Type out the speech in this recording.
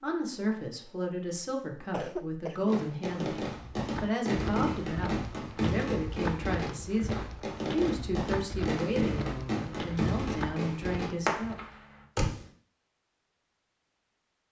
On the surface floated a silver cup with a golden handle, but as he topped about, whenever the king tried to seize it, he was too thirsty to wait any longer, and knelt down and drank his fill.